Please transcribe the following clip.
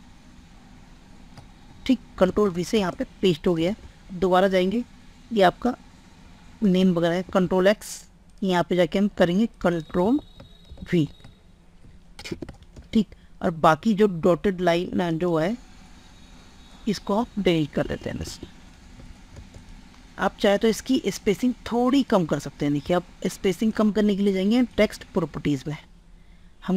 ठीक, Ctrl+V से यहाँ पे पेस्ट हो गया। दोबारा जाएंगे, ये आपका नेम वगैरह है, Ctrl+X, यहाँ पे जाके हम करेंगे Ctrl+V। ठीक, और बाकी जो डॉटेड लाइन जो है इसको हम डिलीट कर देते हैं बस। आप चाहे तो इसकी स्पेसिंग थोड़ी कम कर सकते हैं। देखिए, आप स्पेसिंग कम करने के लिए जाएंगे टेक्स्ट प्रॉपर्टीज़ में, हम